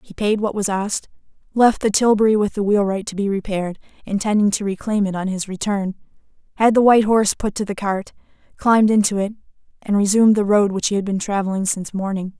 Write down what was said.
He paid what was asked, left the tilbury with the wheelwright to be repaired, intending to reclaim it on his return, had the white horse put to the cart, climbed into it, and resumed the road which he had been traveling since morning.